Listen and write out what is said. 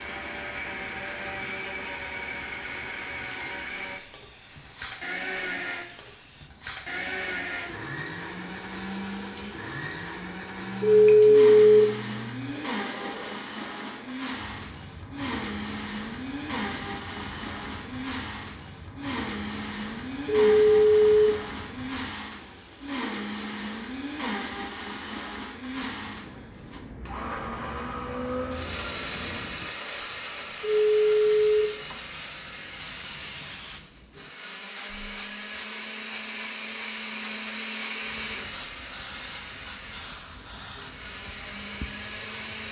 (no speech)